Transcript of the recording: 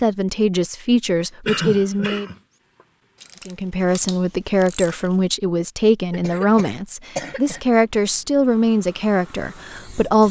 advantageous features which it is made in comparison with the character from which it was taken in the romance. This character still remains a character, but although